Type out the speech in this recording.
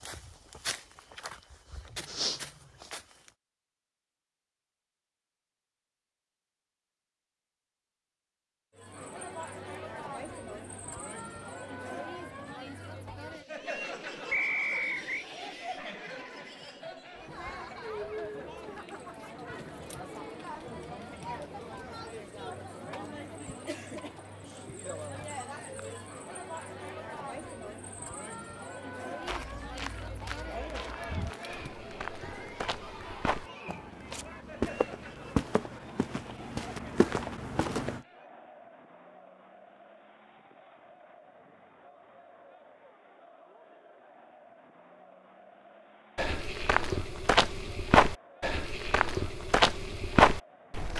(no speech)